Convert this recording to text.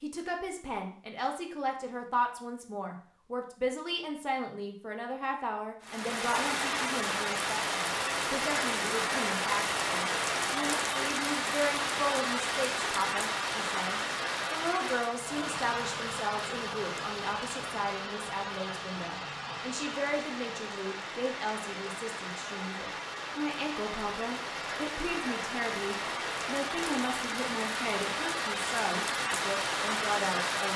He took up his pen, and Elsie collected her thoughts once more, worked busily and silently for another half-hour, and then brought her seat to him for inspection. Possessing the routine practically. "You leave me very full of mistakes, Papa," he said. The little girls soon established themselves in a group on the opposite side of Miss Adelaide's window, and she very good-naturedly gave Elsie the assistance she needed. "My ankle, Papa. It pains me terribly, but I think I must have hit my head. It hurts me so," and brought out a